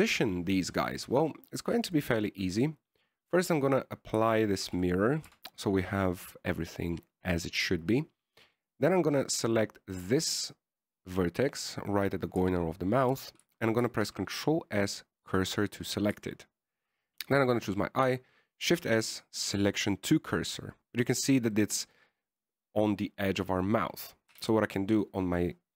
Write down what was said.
position these guys? Well, it's going to be fairly easy. First, I'm going to apply this mirror so we have everything as it should be. Then I'm going to select this vertex right at the corner of the mouth, and I'm going to press Ctrl S cursor to select it. Then I'm going to choose my eye, Shift S, selection to cursor. But you can see that it's on the edge of our mouth. So what I can do on my